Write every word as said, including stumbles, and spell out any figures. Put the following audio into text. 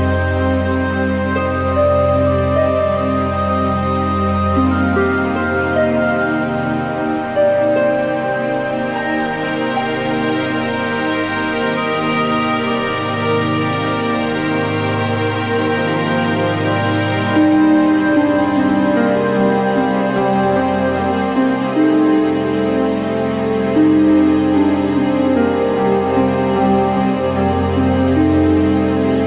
(no speech)